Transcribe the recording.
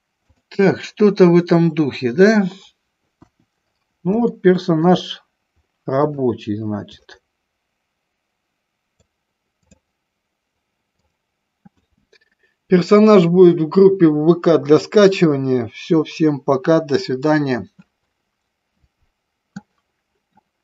Так, что-то в этом духе, да? Ну вот персонаж рабочий, значит. Персонаж будет в группе ВК для скачивания. Все, всем пока, до свидания.